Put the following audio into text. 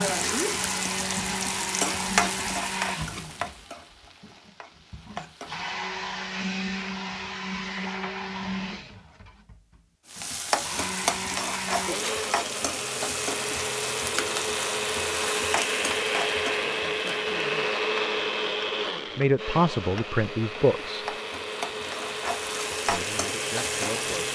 Made it possible to print these books.